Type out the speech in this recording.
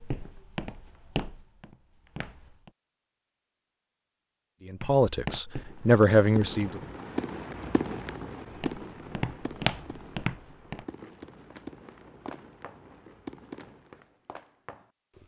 In politics, never having received